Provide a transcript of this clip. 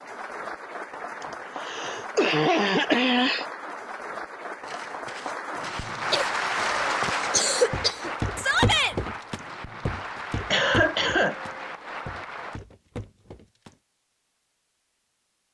(no speech)